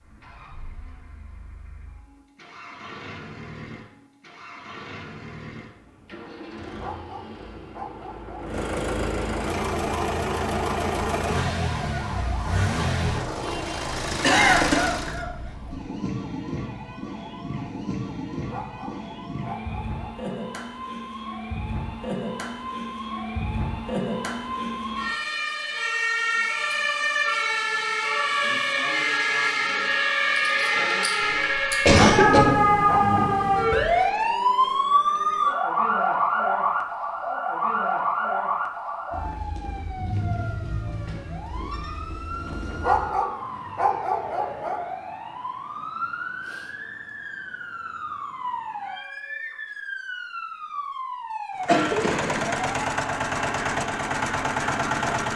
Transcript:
(no speech)